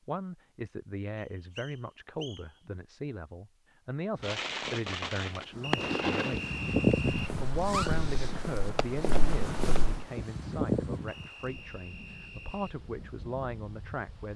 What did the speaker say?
One is that the air is very much colder than at sea level, and the other that it is very much lighter in weight. And while rounding a curve, the engineer suddenly came in sight of a wrecked freight train, a part of which was lying on the track where